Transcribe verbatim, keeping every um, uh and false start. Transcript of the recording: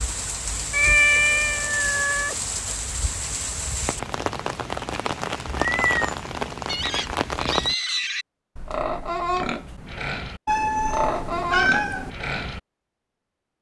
(no speech)